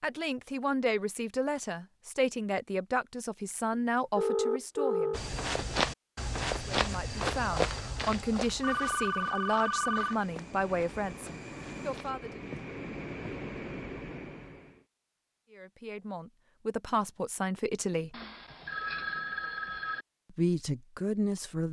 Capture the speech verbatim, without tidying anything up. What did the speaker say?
At length he one day received a letter, stating that the abductors of his son now offered to restore him where he might be found, on condition of receiving a large sum of money by way of ransom. Your father didn't. Here Piedmont, with a passport signed for Italy. Be to goodness for